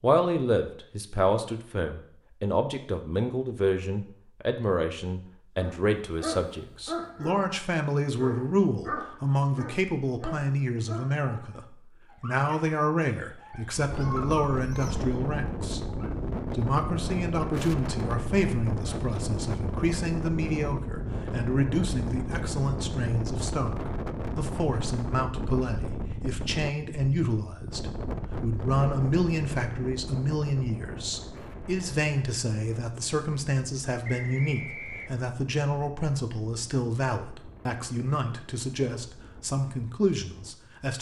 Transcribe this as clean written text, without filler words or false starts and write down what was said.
While he lived, his power stood firm, an object of mingled aversion, admiration, and dread to his subjects. Large families were the rule among the capable pioneers of America. Now they are rare, except in the lower industrial ranks. Democracy and opportunity are favoring this process of increasing the mediocre and reducing the excellent strains of stock. The force in Mount Pelée, if chained and utilized, would run 1,000,000 factories 1,000,000 years. It is vain to say that the circumstances have been unique and that the general principle is still valid. Facts unite to suggest some conclusions